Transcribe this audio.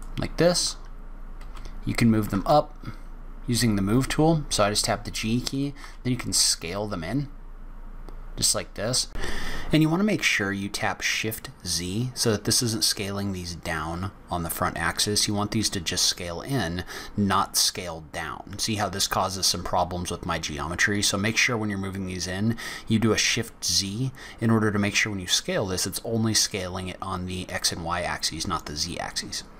like this. You can move them up using the move tool. So I just tap the G key, then you can scale them in just like this. And you want to make sure you tap Shift Z so that this isn't scaling these down on the front axis. You want these to just scale in, not scale down. See how this causes some problems with my geometry? So make sure when you're moving these in, you do a Shift Z in order to make sure when you scale this, it's only scaling it on the X and Y axes, not the Z axes.